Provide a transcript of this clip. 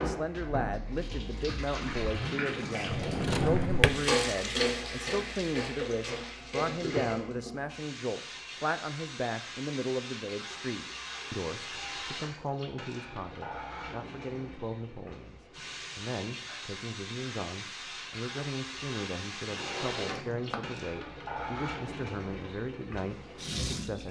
The slender lad lifted the big mountain boy clear of the ground, rolled him over his head, and still clinging to the wrist, brought him down with a smashing jolt, flat on his back in the middle of the village street. George took them calmly into his pocket, not forgetting the 12 Napoleons, and then, taking Vivian's arm, and regretting extremely that he should have trouble carrying such a weight, he wished Mr. Herman a very good night and success